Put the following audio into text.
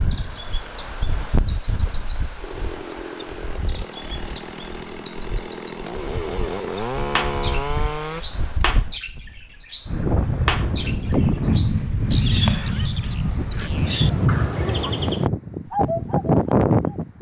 (no speech)